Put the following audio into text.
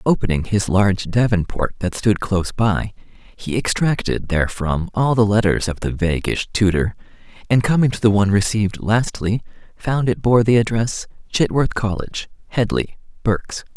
Opening his large Davenport that stood close by, he extracted therefrom all the letters of the vaguish tutor, and coming to the one received lastly, found it bore the address Chitworth College, Headley, Berks.